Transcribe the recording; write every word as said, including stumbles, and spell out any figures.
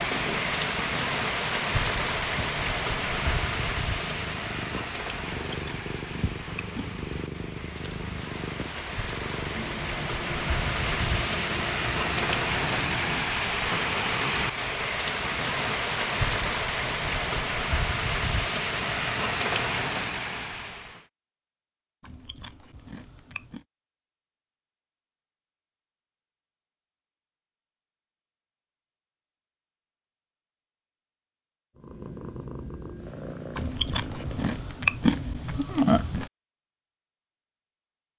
(no speech)